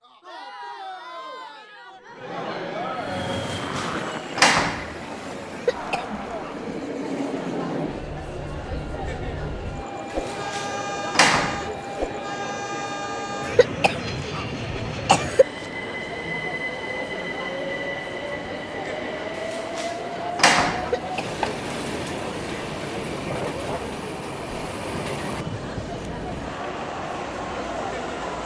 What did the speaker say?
(no speech)